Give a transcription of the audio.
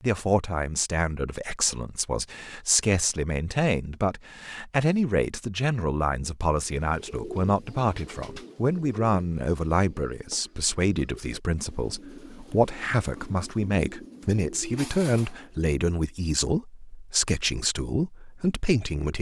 The aforetime standard of excellence was scarcely maintained, but at any rate the general lines of policy and outlook were not departed from. When we run over libraries, persuaded of these principles, what havoc must we make? Minutes he returned, laden with easel, sketching stool, and painting material.